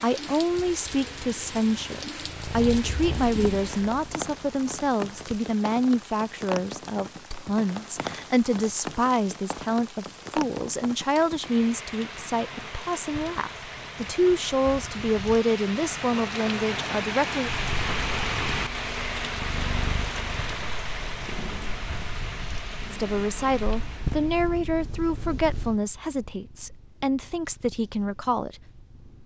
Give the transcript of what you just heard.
I only speak to censure. I entreat my readers not to suffer themselves to be the manufacturers of puns, and to despise this talent of fools and childish means to excite a passing laugh. The two shoals to be avoided in this form of language are directly of a recital, the narrator through forgetfulness hesitates, and thinks that he can recall it.